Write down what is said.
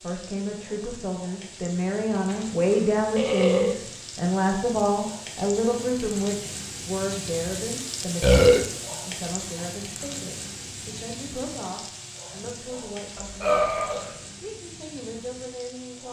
First came a troop of soldiers, then Mariana, weighed down with chains, and last of all, a little group in which were Garabin, the mechanic, and some of Garabin's favorites. The judges broke off and looked toward the white. Did you say you lived over there?